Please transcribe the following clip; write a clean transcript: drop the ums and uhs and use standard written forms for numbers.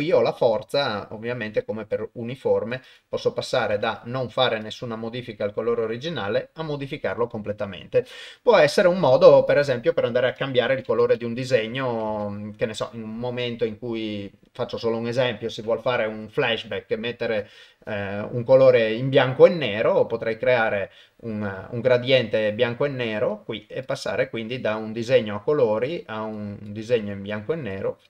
Qui ho la forza, ovviamente come per uniforme, posso passare da non fare nessuna modifica al colore originale a modificarlo completamente. Può essere un modo, per esempio, per andare a cambiare il colore di un disegno, che ne so, in un momento in cui, faccio solo un esempio, si vuol fare un flashback e mettere un colore in bianco e nero, potrei creare un gradiente bianco e nero qui e passare quindi da un disegno a colori a un disegno in bianco e nero.